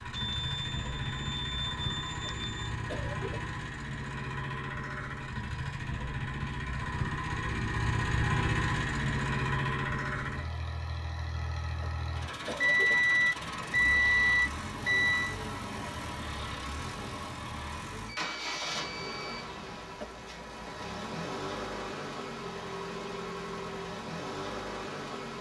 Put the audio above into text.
(no speech)